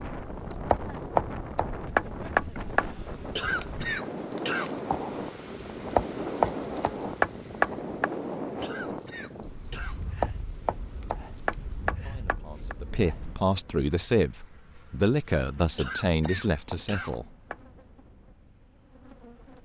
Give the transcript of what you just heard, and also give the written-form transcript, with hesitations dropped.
Parts of the pith pass through the sieve. The liquor thus obtained is left to settle.